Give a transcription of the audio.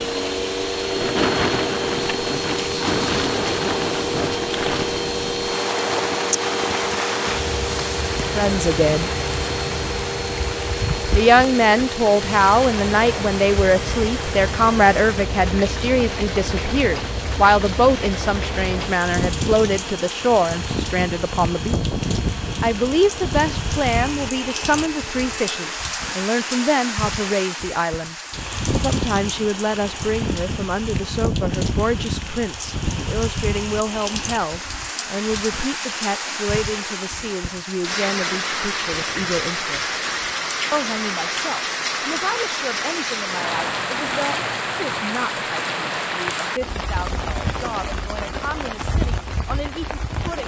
Friends again. The young men told how, in the night when they were asleep, their comrade Ervic had mysteriously disappeared, while the boat in some strange manner had floated to the shore and stranded upon the beach. "I believe the best plan will be to summon the three fishes, and learn from them how to raise the island. Sometimes she would let us bring her from under the sofa her gorgeous prints, illustrating Wilhelm Tell, and would repeat the text relating to the scenes as we examined each picture with eager interest. Wilhelm myself, and if I was sure of anything in my life, it was that I was not the type of man to leave a $50,000 job and join a communist city on an equal footing